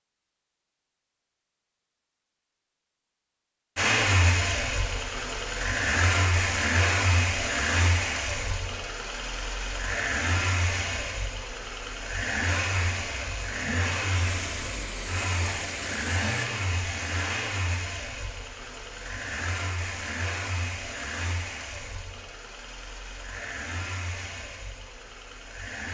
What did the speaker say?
(no speech)